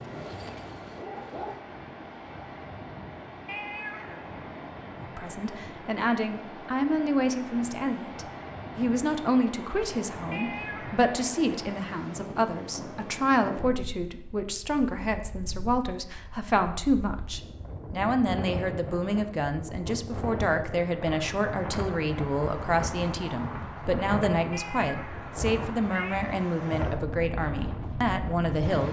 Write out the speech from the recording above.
present, then adding, "I am only waiting for Mr. Elliot." He was not only to quit his home, but to see it in the hands of others, a trial of fortitude which stronger heads than Sir Walter's have found too much. Now and then they heard the booming of guns, and just before dark there had been a short artillery duel across the Antietam, but now the night was quiet, save for the murmur and movement of a great army. At one of the hills